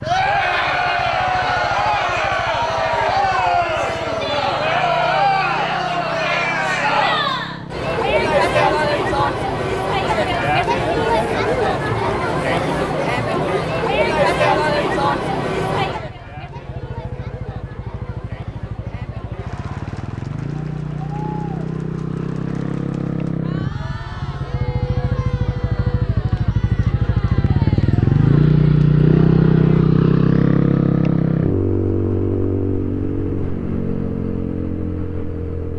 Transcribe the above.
(no speech)